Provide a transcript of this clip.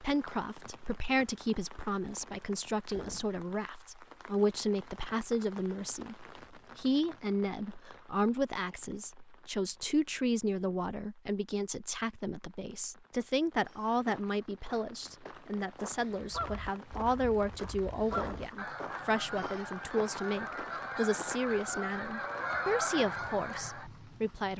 Pencroft prepared to keep his promise by constructing a sort of raft on which to make the passage of the Mercy. He and Neb, armed with axes, chose 2 trees near the water and began to attack them at the base. To think that all that might be pillaged, and that the settlers would have all their work to do over again, fresh weapons and tools to make, was a serious matter. "Mercy, of course," replied